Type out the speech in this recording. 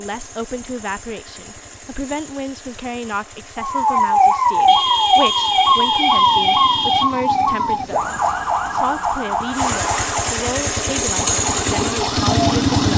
less open to evaporation and prevent winds from carrying off excessive amounts of steam, which, when condensing, would submerge the temperate zones. Salts play a leading role. The role of stabilizing the general ecology of the globe.